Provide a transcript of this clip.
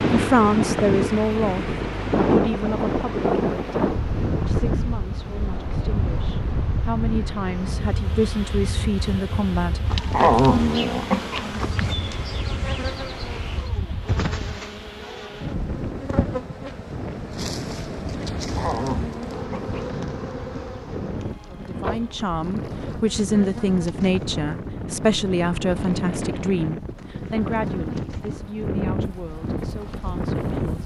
In France, there is no wrath, not even of a public character, which 6 months will not extinguish. How many times had he risen to his feet in the combat? Divine charm, which is in the things of nature, especially after a fantastic dream. Then gradually, this view of the outer world, so calm, so pure,